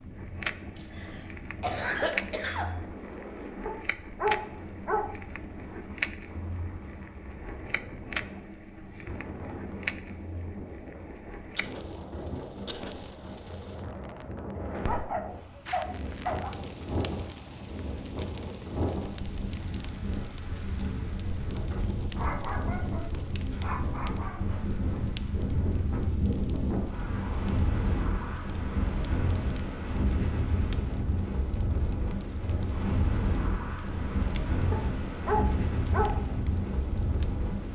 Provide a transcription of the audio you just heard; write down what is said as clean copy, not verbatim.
(no speech)